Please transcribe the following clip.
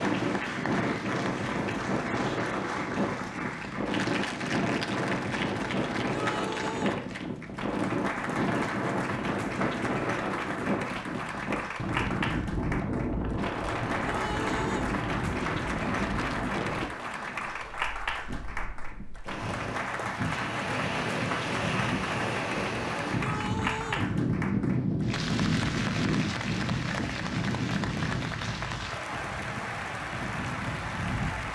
(no speech)